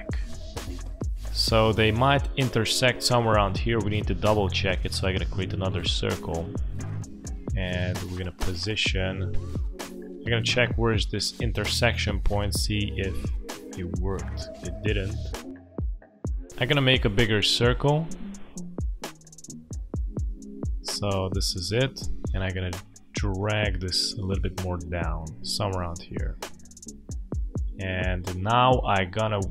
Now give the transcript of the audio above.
So they might intersect somewhere around here. We need to double check it, so I'm gonna create another circle. And we're gonna position. We're gonna check where's this intersection point, see if it worked. It didn't. I'm gonna make a bigger circle. So this is it. And I'm gonna drag this a little bit more down, somewhere around here. And now I'm gonna